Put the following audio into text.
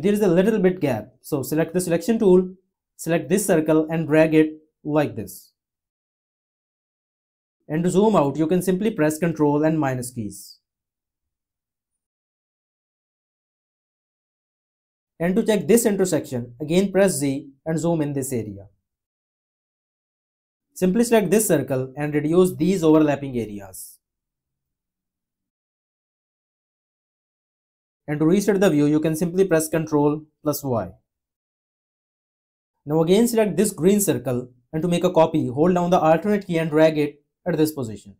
there is a little bit gap. So select the selection tool, select this circle and drag it like this. And to zoom out, you can simply press Ctrl and minus keys. And to check this intersection, again press Z and zoom in this area. Simply select this circle and reduce these overlapping areas. And to reset the view, you can simply press Ctrl plus Y. Now again select this green circle, and to make a copy, hold down the alternate key and drag it at this position.